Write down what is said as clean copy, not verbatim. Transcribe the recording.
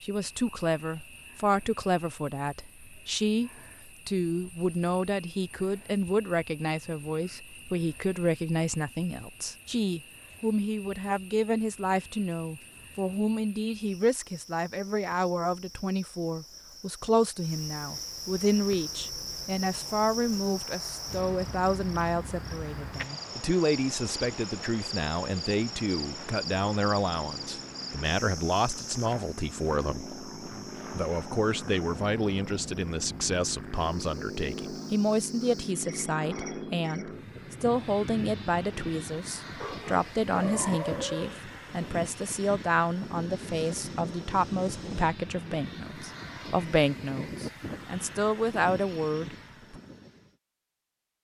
She was too clever, far too clever for that. She, too, would know that he could and would recognize her voice where he could recognize nothing else. She, whom he would have given his life to know, for whom indeed he risked his life every hour of the 24, was close to him now, within reach, and as far removed as though 1,000 miles separated them. The two ladies suspected the truth now, and they too cut down their allowance. The matter had lost its novelty for them, though of course they were vitally interested in the success of Tom's undertaking. He moistened the adhesive side and, still holding it by the tweezers, dropped it on his handkerchief and pressed the seal down on the face of the topmost package of banknotes, and still without a word,